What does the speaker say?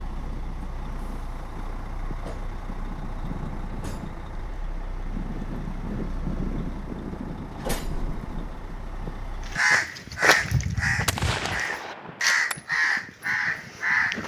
(no speech)